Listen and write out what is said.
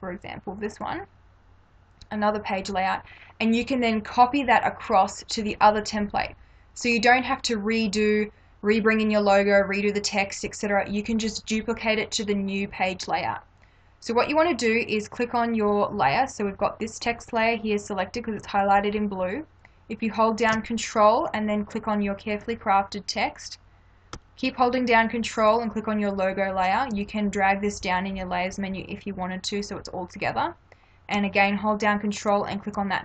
for example, this one, another page layout, and you can then copy that across to the other template. So you don't have to re-bring in your logo, redo the text, etc. You can just duplicate it to the new page layout. So what you want to do is click on your layer. So we've got this text layer here selected because it's highlighted in blue. If you hold down Control and then click on your carefully crafted text, keep holding down Control and click on your logo layer. You can drag this down in your layers menu if you wanted to, so it's all together. And again, hold down Control and click on that